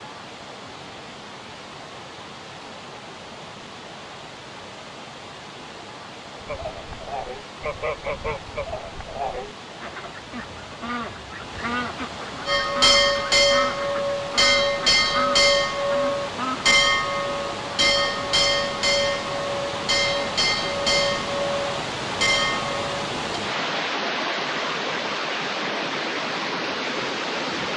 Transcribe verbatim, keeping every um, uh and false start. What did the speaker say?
(no speech)